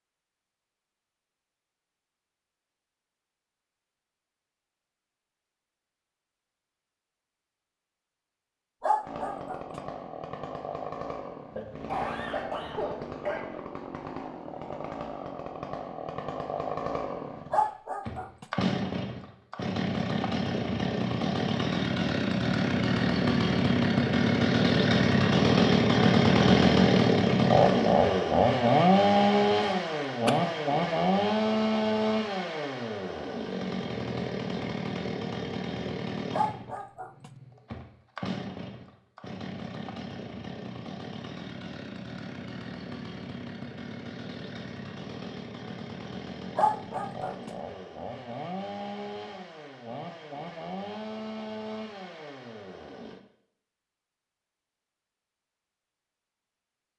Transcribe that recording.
(no speech)